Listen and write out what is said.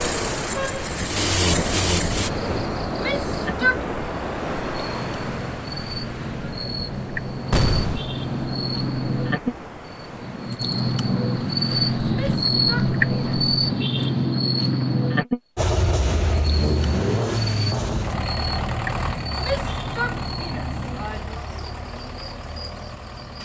(no speech)